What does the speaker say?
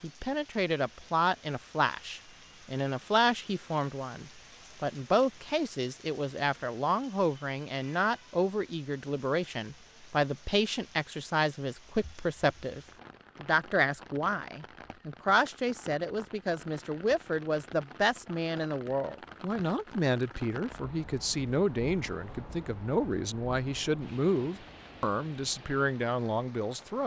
He penetrated a plot in a flash, and in a flash he formed one. But in both cases it was after long hovering and not over-eager deliberation, by the patient exercise of his quick perceptive. The doctor asked why, and Crossjay said it was because Mr. Whifford was the best man in the world. Why not? Demanded Peter, for he could see no danger and could think of no reason why he shouldn't move, disappearing down Long Bill's throat.